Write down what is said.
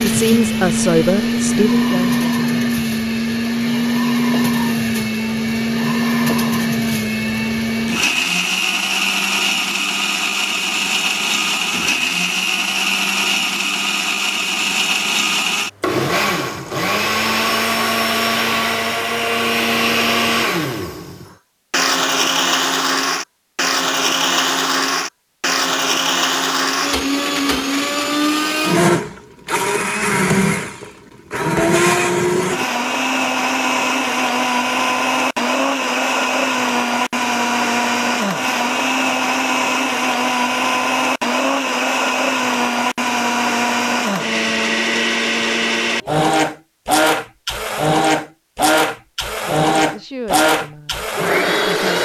Seems a sober student life.